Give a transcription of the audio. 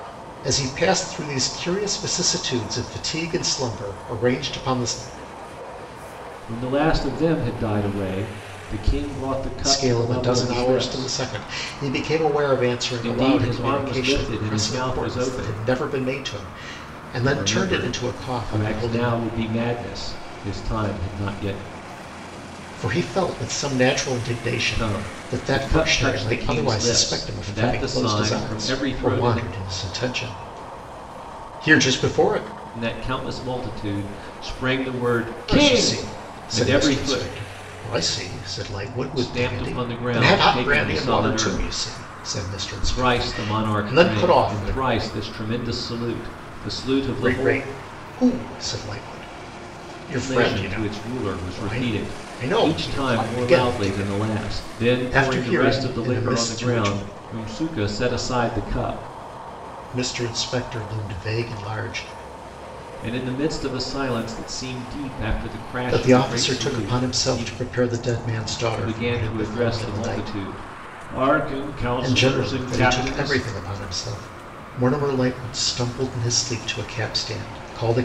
As he passed through these curious vicissitudes of fatigue and slumber arranged upon this... When the last of them had died away, the king brought the cup scale of a dozen hours to the second. He became aware of answering aloud his communication, pressing importance that had never been made to him, and then turned it into a cough. Now would be madness. His time had not yet. For he felt with some natural indignation that functionary might otherwise suspect him of having closed his eyes or wandered in his intention. Here, just before it, in that countless multitude, sprang the word "King!" At every foot. "Oh, I see," said Lightwood, with stamped upon the ground. "And have hot brandy and water too, you see," said Mr. Inspector. Thrice the monarch and then put off, and thrice this tremendous salute, the salute of the whole. "Who?" said Lightwood. "Your friend, you know." To its ruler was repeated. I know. Each time more loudly than the last. Then, pouring the rest of the liquor on the ground, Umsuka set aside the cup. Mr. Inspector loomed vague and large. And in the midst of a silence that seemed deep after the crash that the officer took upon himself to prepare the dead man's daughter, began to address the multitude. "Hearken, councillors and captains." He took everything upon himself. Mortimer Lightwood stumbled in his sleep to a cab stand, called a